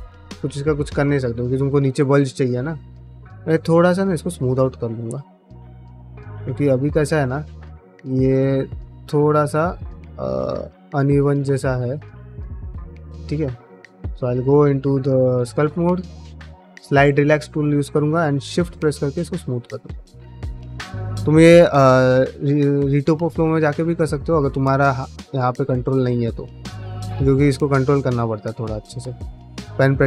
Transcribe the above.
कुछ इसका कुछ कर नहीं सकते क्योंकि तुमको नीचे बल्ज चाहिए ना। मैं थोड़ा सा ना इसको स्मूथ आउट कर लूँगा क्योंकि अभी कैसा है ना, ये थोड़ा सा अनइवन जैसा है। ठीक है, सो I will go into the scalp mode, slide relax tool use करूँगा एंड शिफ्ट प्रेस करके इसको स्मूथ कर दूँगा। तुम ये रीटोपो फ्लो में जाके भी कर सकते हो अगर तुम्हारा यहाँ पे कंट्रोल नहीं है तो, क्योंकि इसको कंट्रोल करना पड़ता है थोड़ा अच्छे से। पेन